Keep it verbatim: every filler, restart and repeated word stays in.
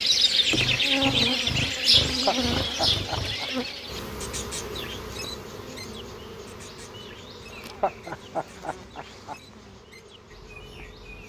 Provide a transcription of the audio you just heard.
(no speech)